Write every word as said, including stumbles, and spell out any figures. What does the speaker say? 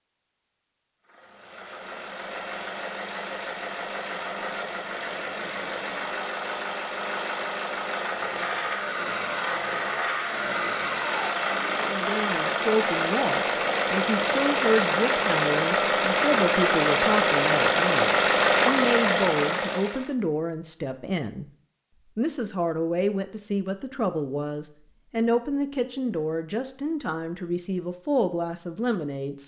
Down a sloping walk as he still heard Zip howling and several people were talking all at once. He made bold to open the door and step in. Missus Hardaway went to see what the trouble was, and opened the kitchen door just in time to receive a full glass of lemonade